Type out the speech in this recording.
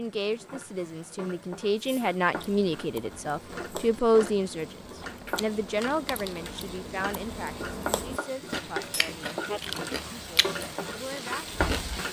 engaged the citizens to whom the contagion had not communicated itself to oppose the insurgents, and if the general government should be found in practice conducive to prosperity and the people were evacuated.